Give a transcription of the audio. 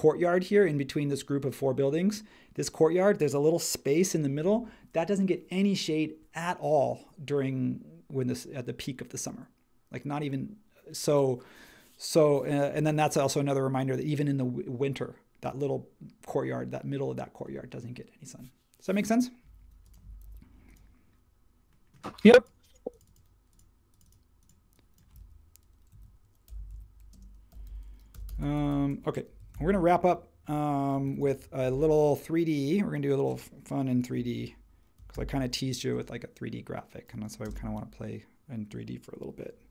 courtyard here in between this group of 4 buildings. This courtyard, there's a little space in the middle that doesn't get any shade at all at the peak of the summer, like not even so. And then that's also another reminder that even in the winter, that little courtyard, that middle of that courtyard doesn't get any sun. Does that make sense? Yep. Okay, we're going to wrap up with a little 3D. We're going to do a little fun in 3D because I kind of teased you with like a 3D graphic, and that's why we kind of want to play in 3D for a little bit.